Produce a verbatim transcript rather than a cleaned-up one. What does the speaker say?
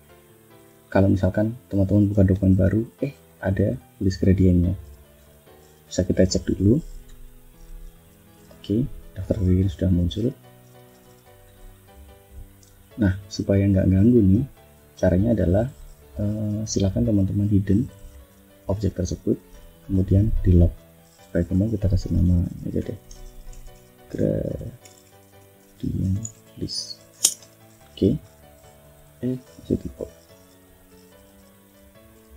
kalau misalkan teman-teman buka dokumen baru, eh ada list gradiennya. Bisa kita cek dulu. Oke, daftar gradien sudah muncul. Nah, supaya nggak ganggu nih, caranya adalah uh, silakan teman-teman hidden objek tersebut, kemudian di lock. Supaya kemudian kita kasih nama aja deh, gradient list. Oke, eh masih di